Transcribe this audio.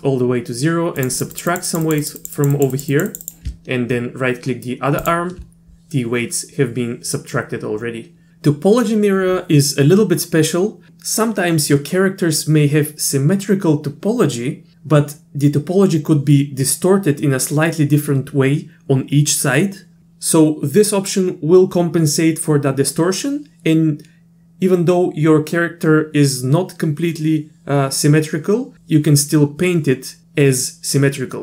all the way to 0 and subtract some weights from over here, and then right click the other arm, the weights have been subtracted already. Topology mirror is a little bit special. Sometimes your characters may have symmetrical topology, but the topology could be distorted in a slightly different way on each side. So this option will compensate for that distortion, and even though your character is not completely symmetrical, you can still paint it as symmetrical.